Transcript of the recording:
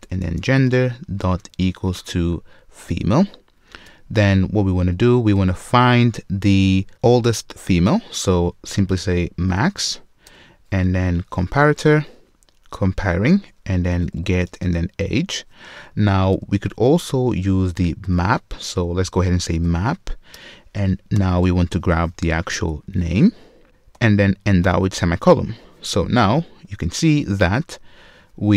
and then gender dot equals to female. Then what we want to do, we want to find the oldest female. So simply say max, and then comparator, comparing, and then get, and then age. Now we could also use the map. So let's go ahead and say map. And now we want to grab the actual name and then end that with semicolon. So now you can see that